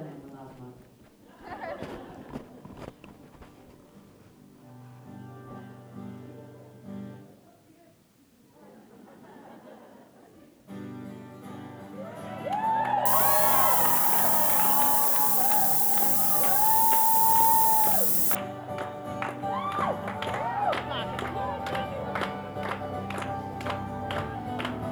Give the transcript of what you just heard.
(no speech)